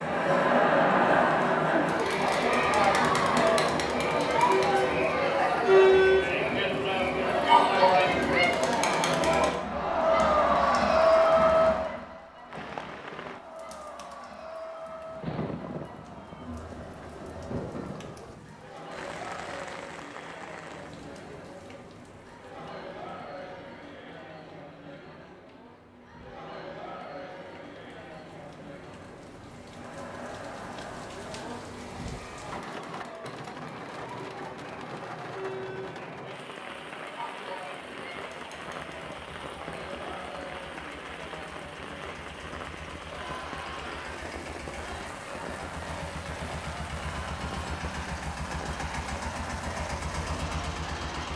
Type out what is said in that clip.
(no speech)